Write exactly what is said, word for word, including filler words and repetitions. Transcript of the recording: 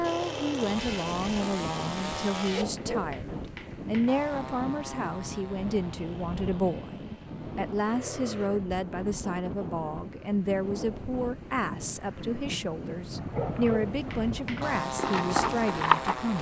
He went along and along till he was tired, and ne'er a farmer's house he went into wanted a boy. At last his road led by the side of a bog, and there was a poor ass up to his shoulders near a big bunch of grass he was striving to come